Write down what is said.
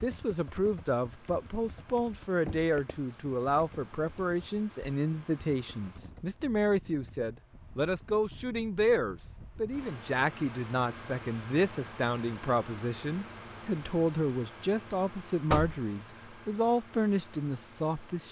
This was approved of, but postponed for a day or two to allow for preparations and invitations. Mr. Merrithew said, "Let us go shooting bears." But even Jackie did not second this astounding proposition. Had told her was just opposite Marjorie's, was all furnished in the softest